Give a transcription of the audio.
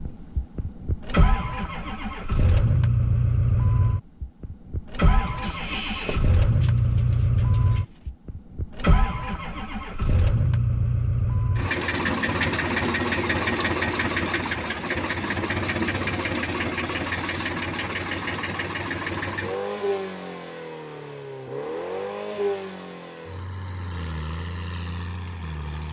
(no speech)